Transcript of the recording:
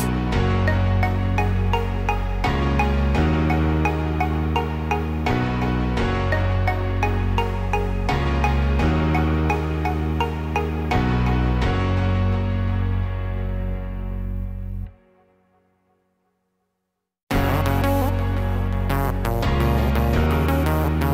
(no speech)